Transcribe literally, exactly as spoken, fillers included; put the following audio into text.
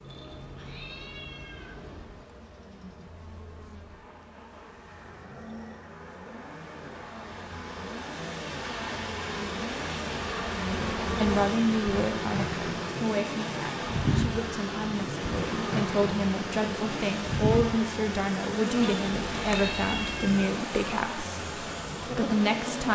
And Robin knew Lord Arnica away from the cat. She looked him ominously, and told him what dreadful thing old Mister Darnay would do to him if he ever found the new big house. But the next time